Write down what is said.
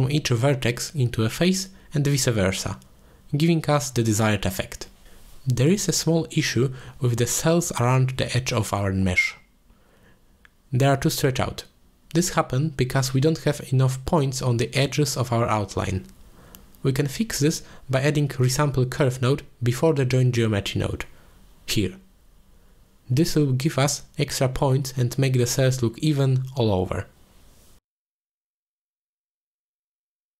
from each vertex into a face and vice versa, giving us the desired effect. There is a small issue with the cells around the edge of our mesh. They are too stretched out. This happens because we don't have enough points on the edges of our outline. We can fix this by adding resample curve node before the join geometry node, here. This will give us extra points and make the cells look even all over.